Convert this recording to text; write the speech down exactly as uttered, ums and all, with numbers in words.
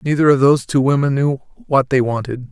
Neither of those two women knew what they wanted.